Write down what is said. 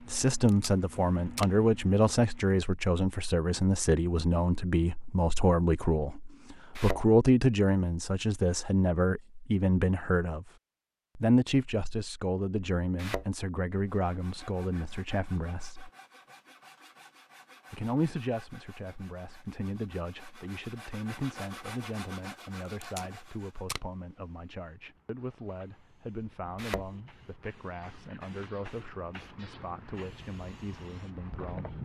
The system, said the foreman, under which Middlesex juries were chosen for service in the city was known to be most horribly cruel. But cruelty to jurymen such as this had never even been heard of. Then the Chief Justice scolded the jurymen, and Sir Gregory Grogram scolded Mr. Chaffanbrass. I can only suggest, Mr. Chaffanbrass, continued the judge, that you should obtain the consent of the gentleman on the other side to a postponement of my charge. With lead had been found among the thick grass and undergrowth of shrubs in a spot to which it might easily have been thrown.